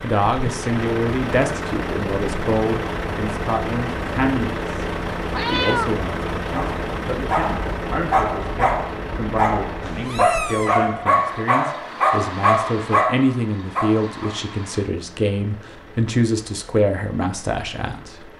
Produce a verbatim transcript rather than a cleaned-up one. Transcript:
The dog is singularly destitute in what is called in Scotland canniness. We also want to account that the cat, Armstrong's cat, combined with cunning and skill gained from experience, is master for anything in the field which she considers game and chooses to square her moustache at.